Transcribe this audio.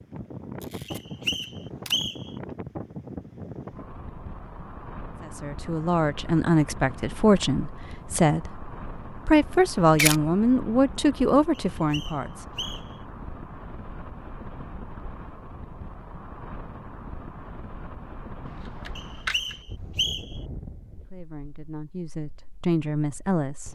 To a large and unexpected fortune, said, "Pray, first of all, young woman, what took you over to foreign parts?" Clavering did not use it. Stranger Miss Ellis